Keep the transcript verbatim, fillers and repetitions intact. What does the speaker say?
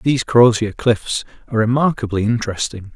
These Crozier cliffs are remarkably interesting.